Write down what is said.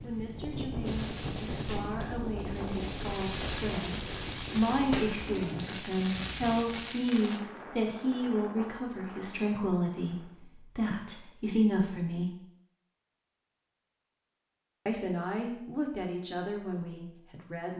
When Mr. Jupiter is far away from his false friend, my experience of him tells me that he will recover his tranquillity. That is enough for me. My wife and I looked at each other when we had read